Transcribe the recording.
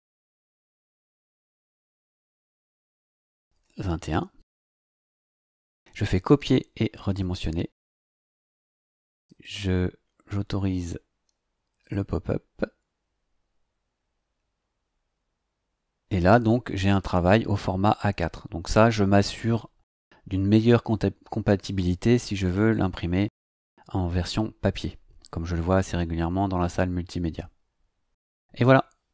21. Je fais copier et redimensionner. J'autorise le pop-up. Et là, donc, j'ai un travail au format A4. Donc ça, je m'assure d'une meilleure compatibilité si je veux l'imprimer en version papier, comme je le vois assez régulièrement dans la salle multimédia. Et voilà.